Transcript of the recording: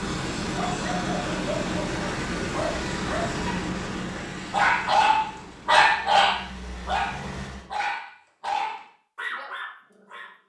(no speech)